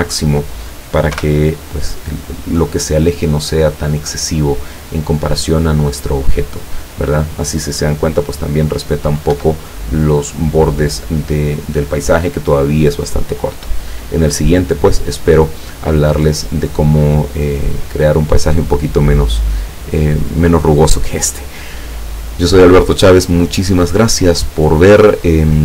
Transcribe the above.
máximo para que pues, lo que se aleje no sea tan excesivo en comparación a nuestro objeto, ¿verdad? Así si se dan cuenta, pues también respeta un poco los bordes del paisaje, que todavía es bastante corto. En el siguiente pues espero hablarles de cómo crear un paisaje un poquito menos rugoso que este. Yo soy Alberto Chávez, muchísimas gracias por ver.